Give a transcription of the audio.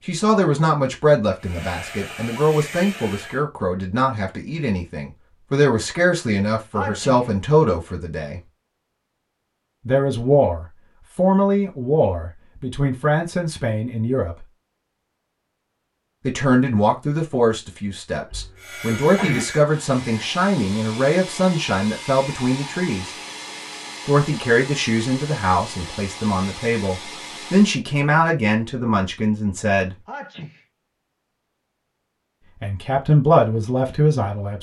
She saw there was not much bread left in the basket, and the girl was thankful the Scarecrow did not have to eat anything, for there was scarcely enough for herself and Toto for the day. There is war, formerly war, between France and Spain in Europe. They turned and walked through the forest a few steps, when Dorothy discovered something shining in a ray of sunshine that fell between the trees. Dorothy carried the shoes into the house and placed them on the table. Then she came out again to the Munchkins and said, "Achoo!" And Captain Blood was left to his idle